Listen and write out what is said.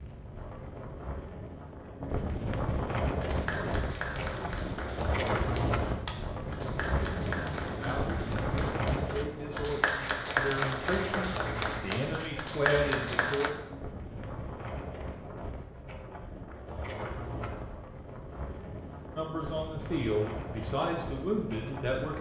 Great disorder. Under nutrition, the enemy fled in disorder. Numbers on the field, besides the wounded that were